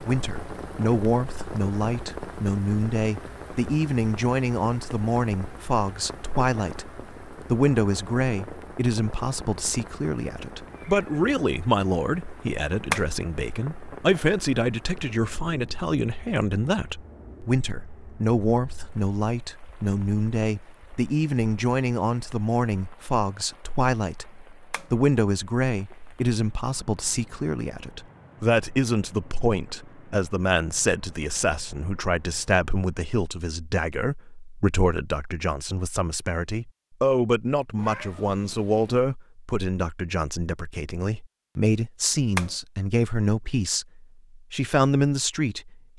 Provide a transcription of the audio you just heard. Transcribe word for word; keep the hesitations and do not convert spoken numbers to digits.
Winter. No warmth, no light, no noonday. The evening joining on to the morning, fogs, twilight. The window is gray. It is impossible to see clearly at it. But really, my lord, he added, addressing Bacon, I fancied I detected your fine Italian hand in that. Winter. No warmth, no light, no noonday. The evening joining on to the morning, fogs, twilight. The window is gray. It is impossible to see clearly at it. That isn't the point, as the man said to the assassin who tried to stab him with the hilt of his dagger, retorted Doctor Johnson with some asperity. Oh, but not much of one, Sir Walter, put in Doctor Johnson deprecatingly. Made scenes and gave her no peace. She found them in the street,